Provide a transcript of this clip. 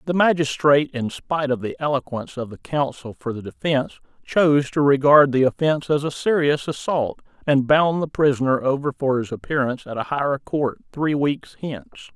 The magistrate, in spite of the eloquence of the counsel for the defense, chose to regard the offense as a serious assault and bound the prisoner over for his appearance at a higher court 3 weeks hence.